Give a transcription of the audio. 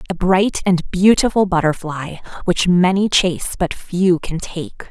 a bright and beautiful butterfly, which many chase but few can take.